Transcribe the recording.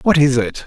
What is it?